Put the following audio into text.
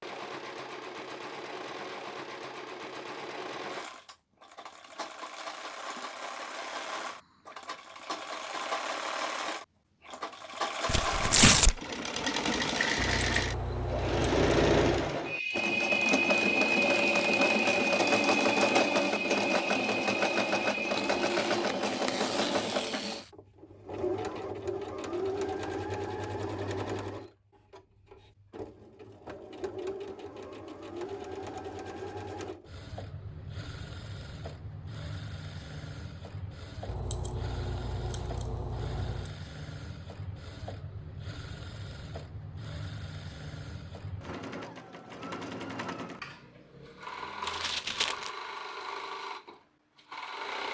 (no speech)